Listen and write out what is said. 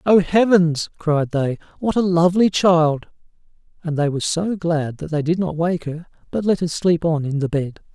"Oh heavens!" cried they, "what a lovely child!" And they were so glad that they did not wake her, but let her sleep on in the bed.